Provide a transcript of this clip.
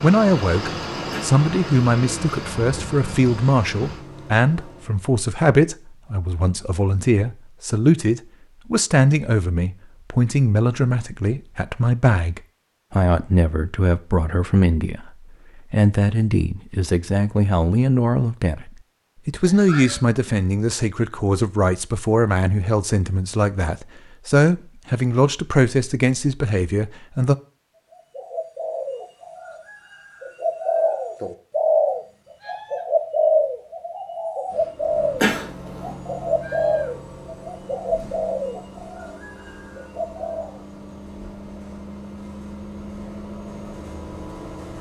When I awoke, somebody whom I mistook at first for a field marshal, and, from force of habit, I was once a volunteer, saluted, was standing over me, pointing melodramatically at my bag. I ought never to have brought her from India, and that indeed is exactly how Leonora looked at it. It was no use my defending the sacred cause of rights before a man who held sentiments like that, so, having lodged a protest against his behaviour and the